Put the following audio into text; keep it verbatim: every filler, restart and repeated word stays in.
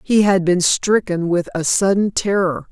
He had been stricken with a sudden terror.